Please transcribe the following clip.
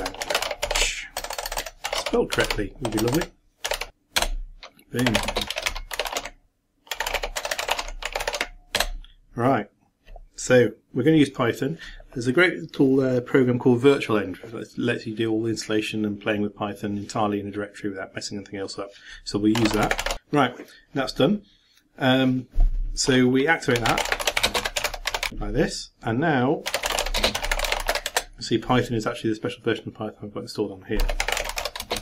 Spelled correctly would be lovely. Boom. Right, so we're going to use Python. There's a great little program called virtualenv that lets you do all the installation and playing with Python entirely in a directory without messing anything else up. So we'll use that. Right, that's done. So we activate that like this, and now you see Python is actually the special version of Python I've got installed on here.